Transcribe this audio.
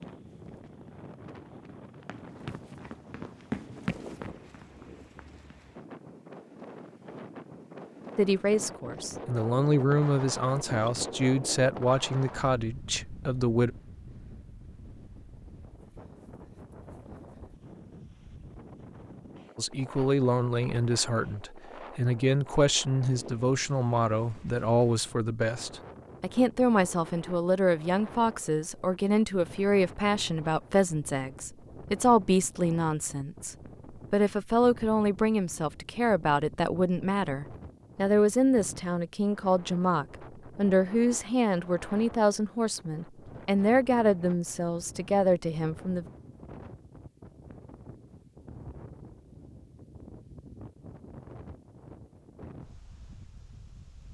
City racecourse. In the lonely room of his aunt's house, Jude sat watching the cottage of the widow. Was equally lonely and disheartened, and again questioned his devotional motto that all was for the best. I can't throw myself into a litter of young foxes or get into a fury of passion about pheasants' eggs. It's all beastly nonsense. But if a fellow could only bring himself to care about it, that wouldn't matter. Now there was in this town a king called Jamak, under whose hand were 20,000 horsemen, and there gathered themselves together to him from the